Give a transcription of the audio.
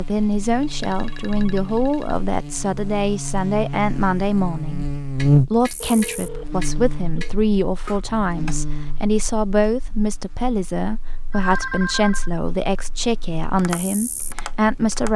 within his own shell during the whole of that Saturday, Sunday and Monday morning. Lord Cantrip was with him 3 or 4 times, and he saw both Mr. Palliser, who had been Chancellor of the Exchequer under him, and Mr.